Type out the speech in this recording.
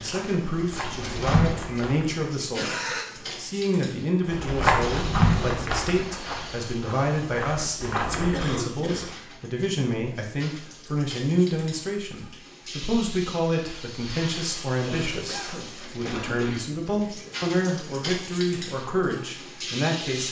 Second proof is derived from the nature of the soul, seeing that the individual soul, like the state, has been divided by us into 3 principles. The division may, I think, furnish a new demonstration. Suppose we call it the contentious or ambitious. Would the term be suitable? Honor or victory or courage? In that case,